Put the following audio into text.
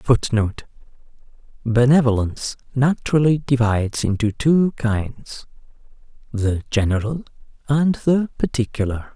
Footnote: benevolence naturally divides into two kinds, the general and the particular.